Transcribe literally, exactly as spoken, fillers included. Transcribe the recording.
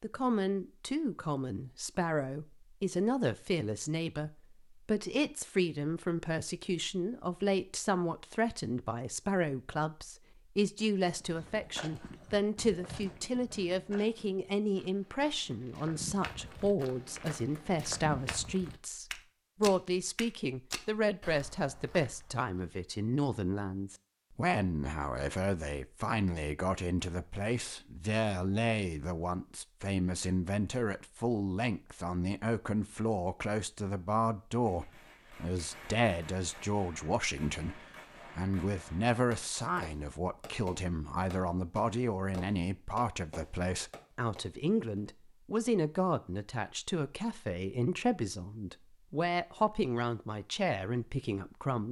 The common, too common, sparrow is another fearless neighbour, but its freedom from persecution, of late somewhat threatened by sparrow clubs, is due less to affection than to the futility of making any impression on such hordes as infest our streets. Broadly speaking, the redbreast has the best time of it in northern lands. When, however, they finally got into the place, there lay the once famous inventor at full length on the oaken floor close to the barred door, as dead as George Washington, and with never a sign of what killed him either on the body or in any part of the place. Out of England was in a garden attached to a cafe in Trebizond, where, hopping round my chair and picking up crumbs,